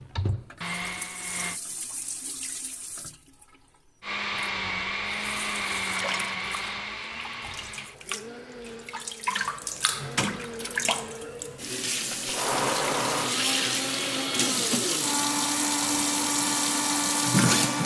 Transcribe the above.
(no speech)